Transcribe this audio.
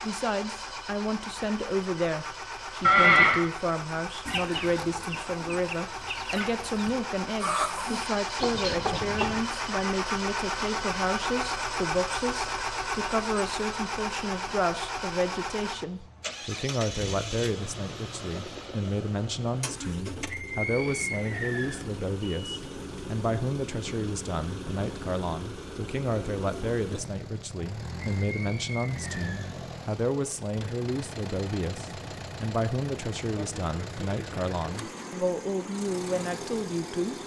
Besides, I want to send over there. She pointed to a farmhouse, not a great distance from the river, and get some milk and eggs. We tried further experiments by making little paper houses or boxes to cover a certain portion of grass or vegetation. The King Arthur let Barry this night richly, and made a mention on his tomb how there was slain Herleus le Belvius, and by whom the treachery was done, the knight Garlon. So King Arthur let Barry this night richly, and made a mention on his tomb how there was slain Herleus le Belvius, and by whom the treachery was done, the knight Garlon. Well, old mule, when I told you to.